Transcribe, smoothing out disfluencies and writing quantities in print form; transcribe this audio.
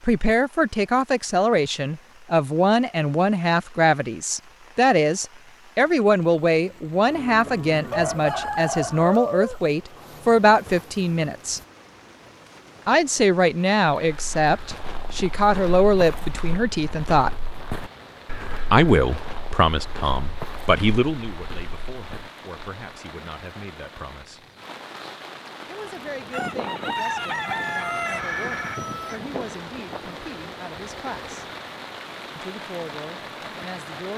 Prepare for takeoff acceleration of 1 1/2 gravities. That is, everyone will weigh 1/2 again as much as his normal Earth weight for about 15 minutes. I'd say right now, except she caught her lower lip between her teeth and thought. I will, promised Tom, but he little knew what lay before him, or perhaps he would not have made that promise. It was a very good thing that Dustin had not ever worked, for he was indeed competing out of his class. Into the corridor, and as the door